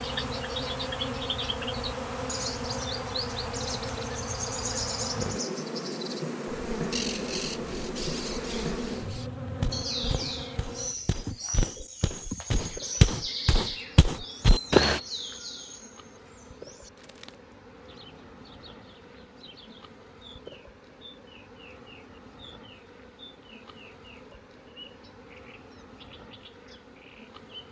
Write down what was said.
(no speech)